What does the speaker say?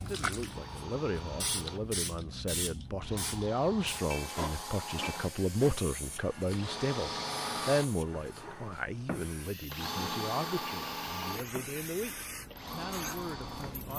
Didn't look like a livery horse, and the liveryman said he had bought him from the Armstrongs when they purchased a couple of motors and cut down the stable. Then more like, why, even Liddy beat me to arbitrary every day in the week. Not a word of Tony